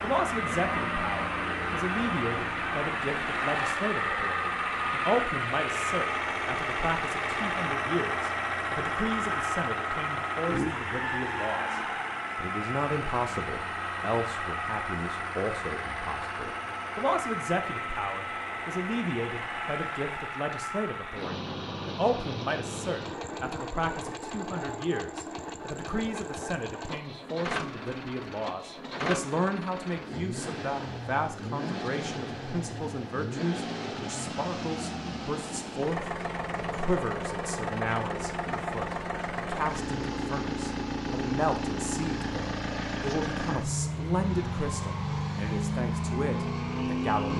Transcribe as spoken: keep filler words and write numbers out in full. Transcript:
The loss of executive power was alleviated by the gift of legislative authority. An opium might assert, after the practice of two hundred years, the decrees of the Senate obtained force and validity of laws. It is not impossible, else would happiness also be possible. The loss of executive power was alleviated by the gift of legislative authority. An opium might assert, after the practice of two hundred years, that the decrees of the Senate obtained force and validity of laws. Let us learn how to make use of that vast conflagration of principles and virtues which sparkles, bursts forth, and quivers at certain hours underfoot, cast into the furnace, and will melt and see together. It will become a splendid crystal, and it is thanks to it that Galilee